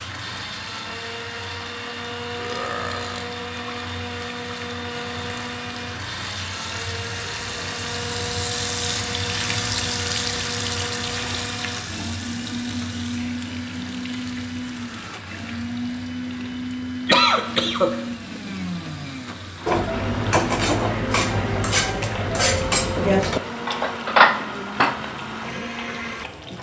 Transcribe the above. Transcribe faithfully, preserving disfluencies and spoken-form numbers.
Yes.